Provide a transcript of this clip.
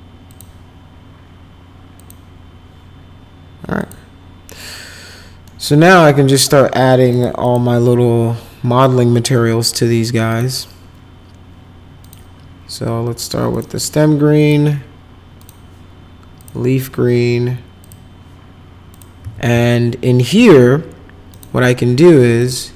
Alright. So now I can just start adding all my little modeling materials to these guys. So let's start with the stem green, leaf green, and in here what I can do is